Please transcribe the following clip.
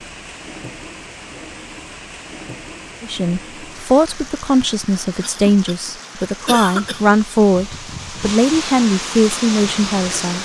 Fought with the consciousness of its dangers. With a cry, ran forward, but Lady Henry fiercely motioned her aside.